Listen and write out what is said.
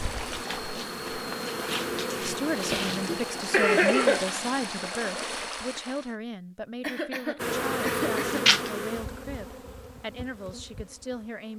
The stewardess came and fixed a sort of movable slide to the berth, which held her in, but made her feel like a child fastened into a railed crib. At intervals she could still hear Amy